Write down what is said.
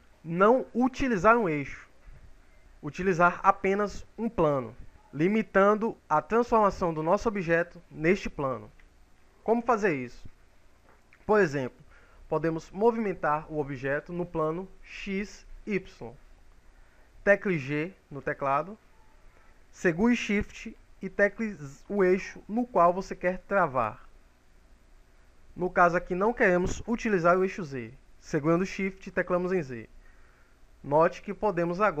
Não utilizar um eixo. Utilizar apenas um plano, limitando a transformação do nosso objeto neste plano. Como fazer isso? Por exemplo, podemos movimentar o objeto no plano X, Y. Tecle G no teclado, segure Shift e tecle o eixo no qual você quer travar. No caso aqui não queremos utilizar o eixo Z. Segurando Shift, teclamos em Z. Note que podemos agora